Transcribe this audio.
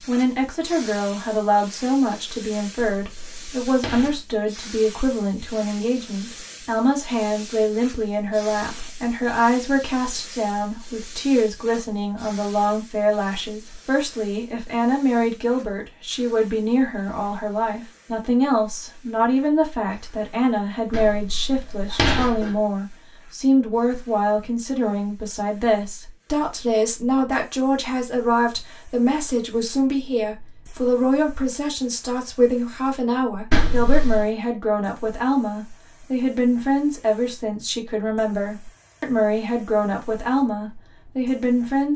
When an Exeter girl had allowed so much to be inferred, it was understood to be equivalent to an engagement. Alma's hands lay limply in her lap, and her eyes were cast down, with tears glistening on the long fair lashes. Firstly, if Anna married Gilbert, she would be near her all her life. Nothing else, not even the fact that Anna had married shiftless Charlie Moore, seemed worth while considering beside this. Doubtless, now that George has arrived, the message will soon be here, for the royal procession starts within half an hour. Gilbert Murray had grown up with Alma. They had been friends ever since she could remember. Gilbert Murray had grown up with Alma. They had been friends